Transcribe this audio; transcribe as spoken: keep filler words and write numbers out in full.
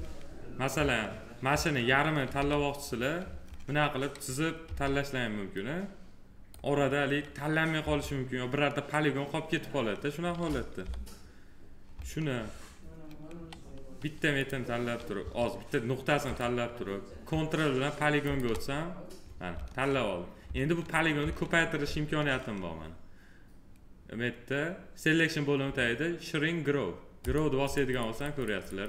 Masalan, mashina yarmini tanlamoqchisizlar, buna qilib chizib tanlashlar ham mumkin, ha? Oradalik tanlanmay qolishi mumkin, yo birorta poligon qolib ketib qoladi, shunaqa holatda. Shuni bitta metin tanlab turib, oz bitta nuqtasini tanlab turib, kontrol bilan poligonga o'tsam, mana tanlab oldim. Endi bu poligonni ko'paytirish imkoniyatim bor mana. Bu yerda selection bo'limi tagida shrink grow. Grow deb bosadigan bo'lsam ko'ryapsizlar.